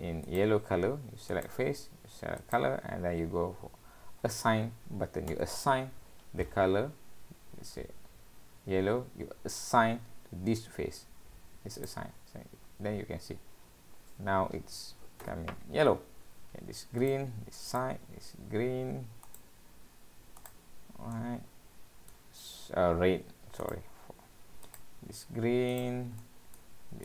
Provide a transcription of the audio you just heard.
in yellow color, you select face, you select color, and then you go for assign button. You assign the color, let's say yellow, you assign to this face. It's assigned. So then you can see now it's coming yellow. Okay, this green, this side is green. Alright, red, sorry, this green,